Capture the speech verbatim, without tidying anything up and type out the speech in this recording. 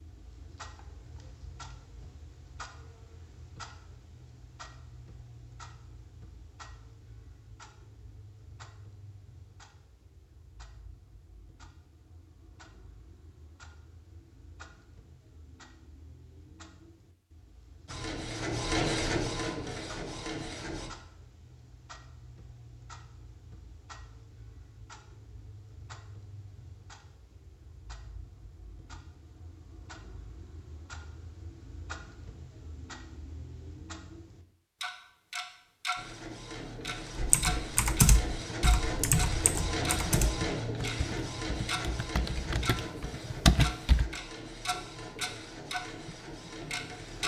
(no speech)